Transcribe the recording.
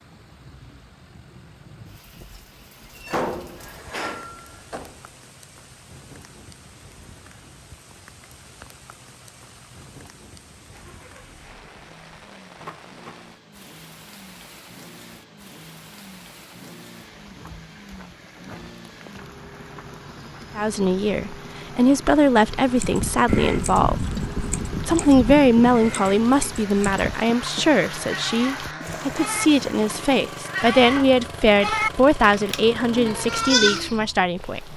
$1,000 a year, and his brother left everything sadly involved. "Something very melancholy must be the matter, I am sure," said she. I could see it in his face. By then we had fared 4,860 leagues from our starting point.